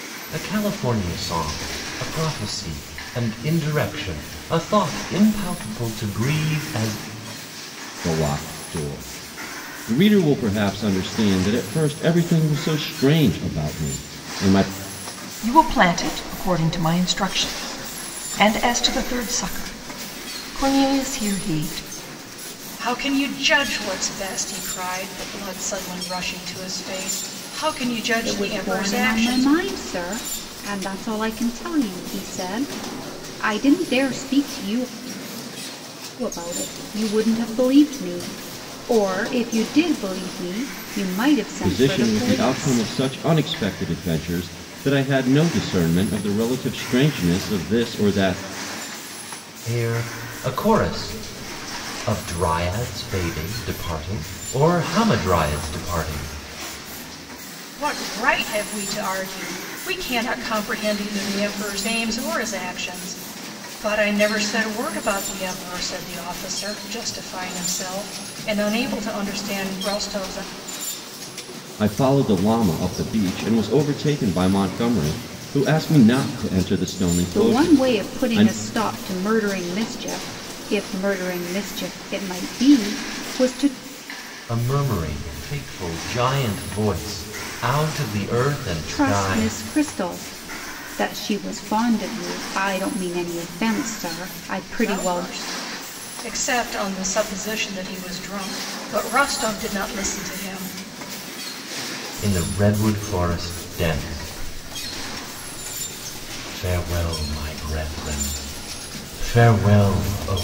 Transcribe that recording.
A California song, a prophecy, and indirection, a thought impalpable to breathe as the locked door. The reader will perhaps understand that at first everything was so strange about me, and my... You will plant it according to my instructions. And as to the third sucker, Cornelius here heaved. How can you judge what's best, he cried, the blood suddenly rushing to his face. How can you judge the Emperor's actions? On my mind, sir, and that's all I can tell you, he said. I didn't dare speak to you about it. You wouldn't have believed me. Or, if you did believe me, you might have sent for the police. Was the outcome of such unexpected adventures that I had no discernment of the relative strangeness of this or that. Here, a chorus of dryads fading, departing, or hamadryads departing. What right have we to argue? We cannot comprehend either the Emperor's aims or his actions. But I never said a word about the Emperor, said the officer, justifying himself, and unable to understand Rostov's... I followed the llama up the beach and was overtaken by Montgomery, who asked me not to enter the stone enclosure. The one way of putting a stop to murdering mischief, if murdering mischief it might be, was to... A murmuring, fateful, giant voice, out of the earth and trust sky. Miss Crystal. That she was fond of you, I don't mean any offense, sir. I pretty well... Except on the supposition that he was drunk. But Rostov did not listen to him. In the redwood forest dense. Farewell, my brethren. Farewell, O